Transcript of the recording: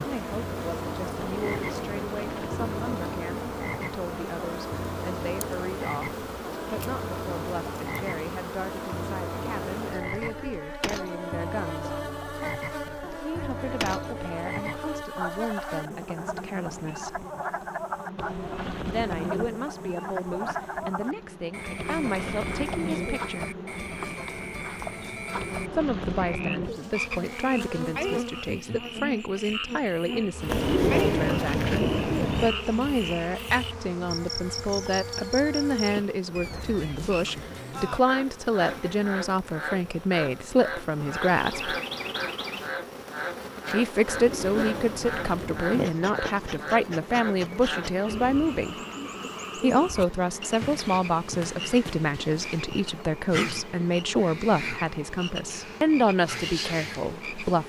I hope it wasn't just a mule that strayed away from some lumber camp, he told the others, as they hurried off, but not before Bluff and Jerry had darted inside the cabin and reappeared carrying their guns. He hovered about the pair and constantly warned them against carelessness. Then I knew it must be a bull moose, and the next thing I found myself taking his picture. Some of the bystanders at this point tried to convince Mr. Chase that Frank was entirely innocent of the transaction, but the miser, acting on the principle that a bird in the hand is worth two in the bush, declined to let the generous offer Frank had made slip from his grasp. He fixed it so he could sit comfortably and not have to frighten the family of Bushytails by moving. He also thrust several small boxes of safety matches into each of their coats and made sure Bluff had his compass. "Depend on us to be careful," Bluff